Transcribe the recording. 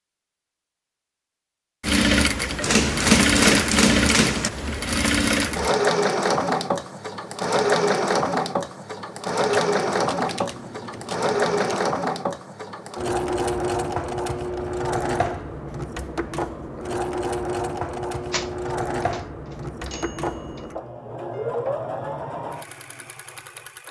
(no speech)